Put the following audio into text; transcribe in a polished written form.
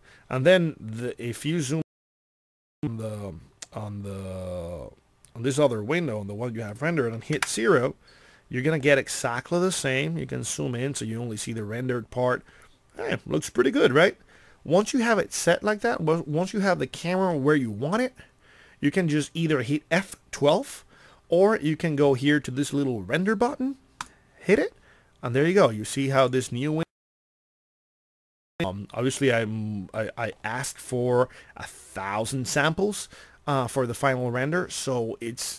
And then if you zoom on this other window, on the one you have rendered, and hit 0, you're gonna get exactly the same. You can zoom in so you only see the rendered part. Hey, looks pretty good, right? Once you have it set like that, once you have the camera where you want it, you can just either hit F12, or you can go here to this little render button, hit it, and there you go. You see how this new window. Obviously, I asked for 1,000 samples for the final render, so it's